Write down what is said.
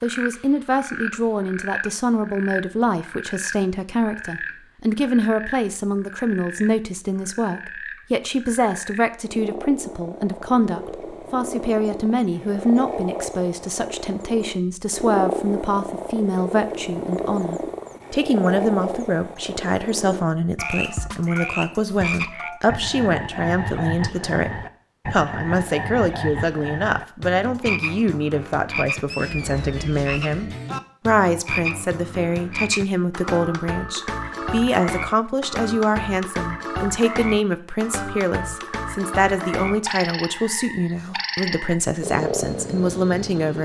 though she was inadvertently drawn into that dishonourable mode of life which has stained her character, and given her a place among the criminals noticed in this work. Yet she possessed a rectitude of principle and of conduct far superior to many who have not been exposed to such temptations to swerve from the path of female virtue and honour. Taking one of them off the rope, she tied herself on in its place, and when the clock was wound, up she went triumphantly into the turret. Well, I must say Curlicue is ugly enough, but I don't think you need have thought twice before consenting to marry him. Rise, Prince, said the fairy, touching him with the golden branch. Be as accomplished as you are handsome, and take the name of Prince Peerless, since that is the only title which will suit you now. Read the princess's absence, and was lamenting over